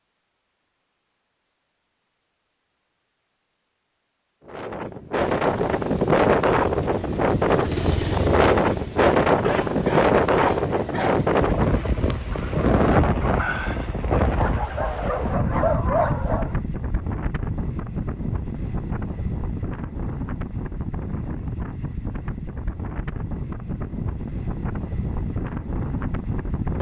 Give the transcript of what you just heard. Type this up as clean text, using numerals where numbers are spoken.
(no speech)